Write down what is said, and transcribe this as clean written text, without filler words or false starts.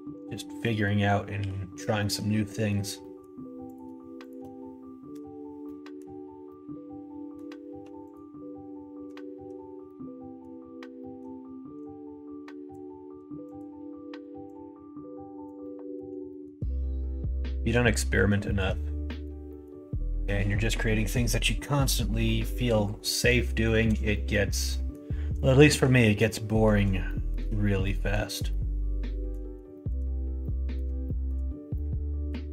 just figuring out and trying some new things. You don't experiment enough, and you're just creating things that you constantly feel safe doing. It gets, well, at least for me, it gets boring really fast.